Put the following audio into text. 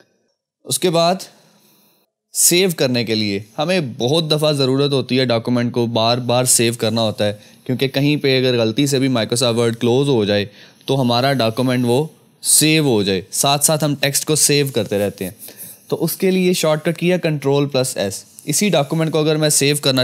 उसके बाद सेव करने के लिए हमें बहुत दफ़ा ज़रूरत होती है डॉक्यूमेंट को बार बार सेव करना होता है, क्योंकि कहीं पे अगर गलती से भी माइक्रोसॉफ्ट वर्ड क्लोज़ हो जाए तो हमारा डॉक्यूमेंट वो सेव हो जाए, साथ साथ हम टेक्स्ट को सेव करते रहते हैं। तो उसके लिए शॉर्टकट किया Ctrl+S। इसी डॉक्यूमेंट को अगर मैं सेव करना